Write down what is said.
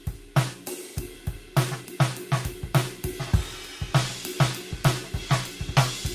(no speech)